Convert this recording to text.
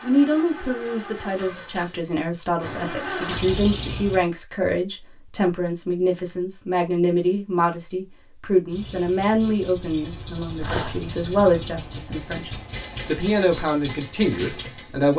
You need only peruse the titles of chapters in Aristotle's Ethics to be convinced that he ranks courage, temperance, magnificence, magnanimity, modesty, prudence, and a manly openness among the virtues, as well as justice and friendship. The piano pounding continued, and I